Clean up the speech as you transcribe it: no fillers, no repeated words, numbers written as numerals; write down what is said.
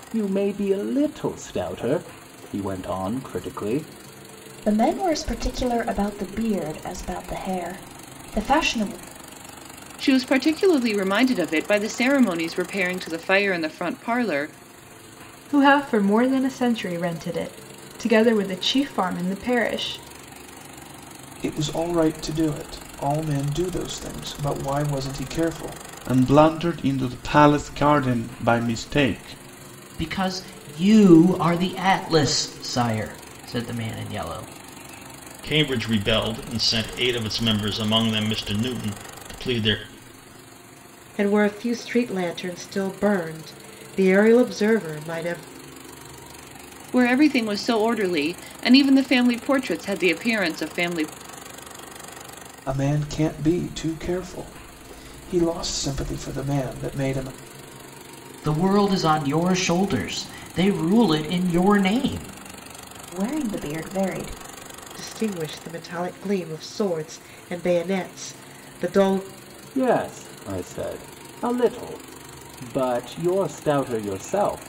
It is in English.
You may be a little stouter," he went on critically. The men were as particular about the beard as about the hair. The fashionable. She was particularly reminded of it by the ceremonies repairing to the fire in the front parlor, who have for more than a century rented it, together with the chief farm in the parish. It was all right to do it. All men do those things, but why wasn't he careful? And blundered into the palace garden by mistake. Because you are the Atlas, sire, said the man in yellow. Cambridge rebelled and sent 8 of its members, among them Mr. Newton, to plead their... And where a few street lanterns still burned, the aerial observer might have... Where everything was so orderly, and even the family portraits had the appearance of family... A man can't be too careful. He lost sympathy for the man that made him... The world is on your shoulders. They rule it in your name. Wearing the beard varied. Distinguished the metallic gleam of swords and bayonets, the dull... Yes, I said, a little. But you're stouter yourself.